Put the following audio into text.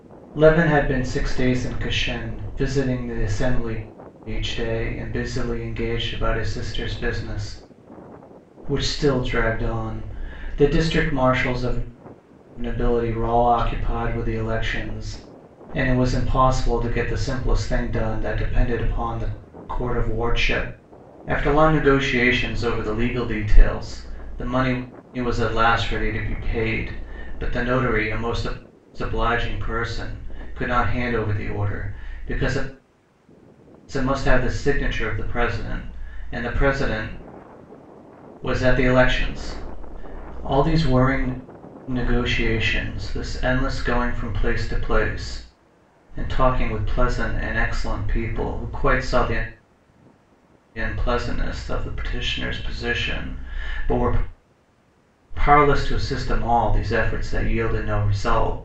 Levin had been 6 days in Kashin, visiting the assembly each day and busily engaged about his sister's business, which still dragged on. The district marshals of nobility were all occupied with the elections, and it was impossible to get the simplest thing done that depended upon the court of wardship. After long negotiations over the legal details, the money was at last ready to be paid, but the notary, a most obliging person, could not hand over the order, because it must have the signature of the president, and the president was at the elections. All these worrying negotiations, this endless going from place to place, and talking with pleasant and excellent people who quite saw the unpleasantness of the petitioner's position, but were powerless to assist them all, these efforts that yielded no result.